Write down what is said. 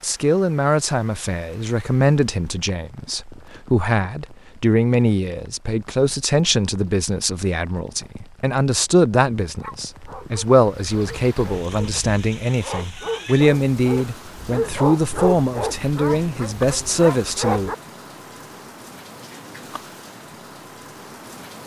Skill in maritime affairs recommended him to James, who had, during many years, paid close attention to the business of the Admiralty, and understood that business, as well as he was capable of understanding anything. William, indeed, went through the form of tendering his best service to Louis.